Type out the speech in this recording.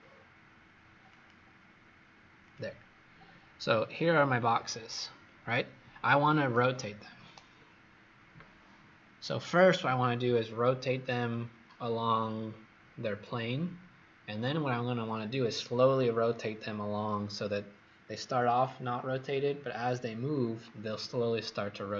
There. So here are my boxes, right? I want to rotate them. So first what I want to do is rotate them along their plane, and then what I'm going to want to do is slowly rotate them along so that they start off not rotated, but as they move, they'll slowly start to rotate.